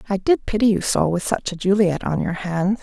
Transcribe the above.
I did pity you so with such a Juliet on your hands.